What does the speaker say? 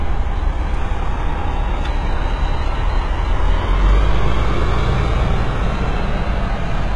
(no speech)